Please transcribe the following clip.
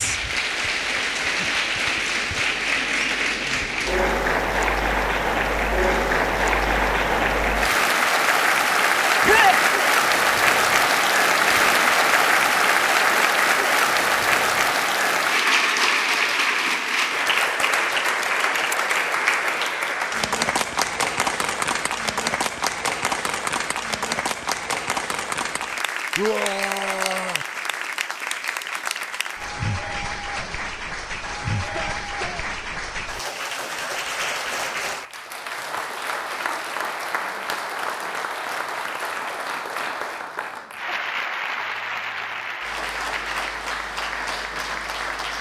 (no speech)